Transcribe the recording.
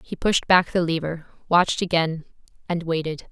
He pushed back the lever, watched again, and waited.